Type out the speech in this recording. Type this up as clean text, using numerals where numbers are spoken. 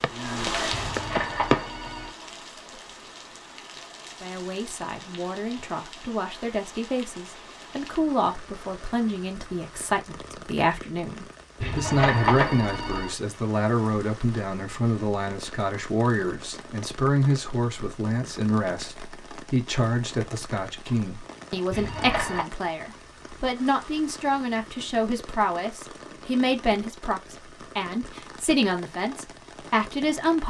By a wayside watering trough to wash their dusty faces and cool off before plunging into the excitement of the afternoon. This knight had recognized Bruce as the latter rode up and down in front of the line of Scottish warriors, and spurring his horse with lance in rest, he charged at the Scotch king. He was an excellent player, but not being strong enough to show his prowess, he made Ben his proxy, and, sitting on the fence, acted as umpire.